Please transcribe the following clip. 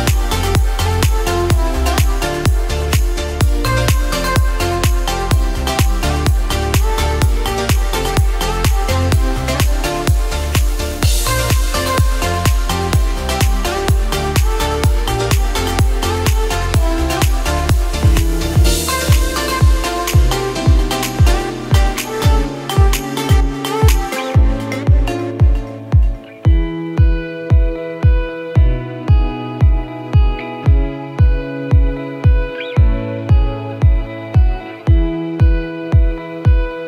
(no speech)